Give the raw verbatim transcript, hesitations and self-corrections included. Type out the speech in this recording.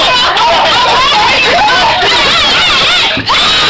(no speech)